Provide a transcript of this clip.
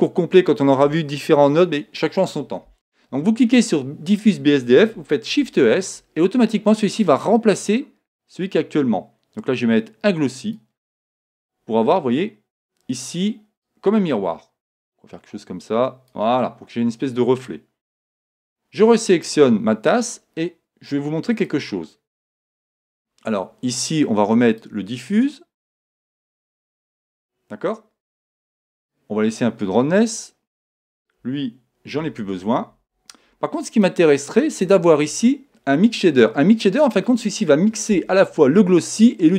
cours complet quand on aura vu différentes notes, mais chaque chose en son temps. Donc vous cliquez sur Diffuse BSDF, vous faites Shift S et automatiquement celui-ci va remplacer celui qui est actuellement. Donc là je vais mettre un glossy pour avoir, vous voyez, ici comme un miroir. On va faire quelque chose comme ça, voilà, pour que j'ai une espèce de reflet. Je resélectionne ma tasse et je vais vous montrer quelque chose. Alors ici on va remettre le diffuse. D'accord? On va laisser un peu de roundness. Lui, j'en ai plus besoin. Par contre, ce qui m'intéresserait, c'est d'avoir ici un mix shader. Un mix shader, en fin de compte, celui-ci va mixer à la fois le glossy et le